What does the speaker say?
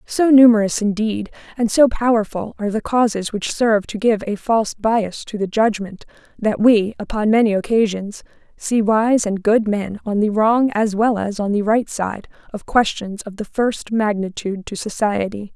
So numerous indeed, and so powerful are the causes which serve to give a false bias to the judgment, that we, upon many occasions, see wise and good men on the wrong as well as on the right side of questions of the first magnitude to society.